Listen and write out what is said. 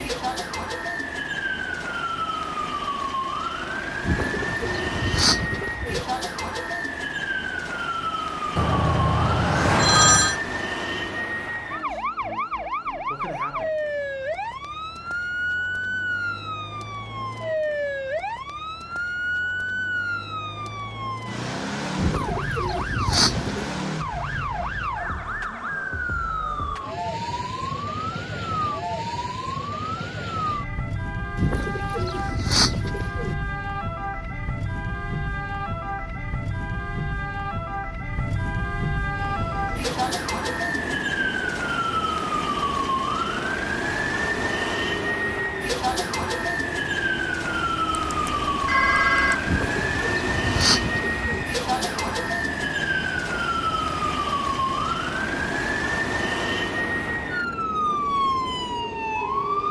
(no speech)